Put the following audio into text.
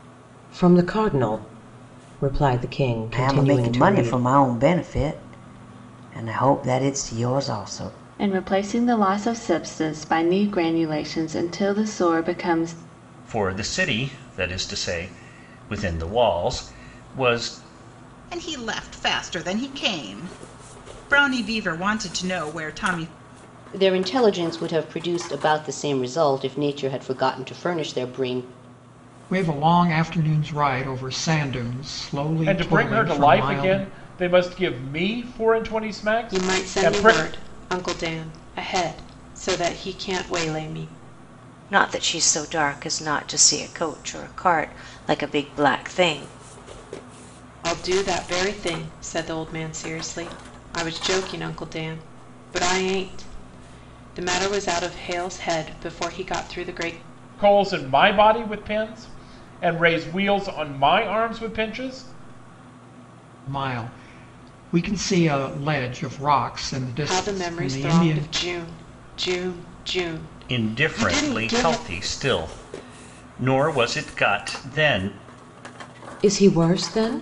"From the cardinal," replied the king, continuing I'm making money for my own benefit, and I hope that it's to yours also. And replacing the loss of substance by new granulations until the sore becomes... For the city, that is to say, within the walls, was... And he left faster than he came. Brownie Beaver wanted to know where Tommy... Their intelligence would have produced about the same result if nature had forgotten to furnish their brain. We have a long afternoon's ride over sand dunes, slowly... And to bring her to life again, they must give me 4 smacks? You might send me word, Uncle Dan, ahead, so that he can't waylay me. Not that she's so dark as not to see a coach or a cart like a big black thing. I'll do that very thing, said the old man seriously. I was joking, Uncle Dan, but I ain't. The matter was out of Hale's head before he got through the great... Coals in my body with pins? And raise wheels on my arms with pinches? Mile. We can see a ledge of rocks in the distance. How the memories thronged of June, June, June. Indifferently healthy still. Nor was it got then. Is he worse then?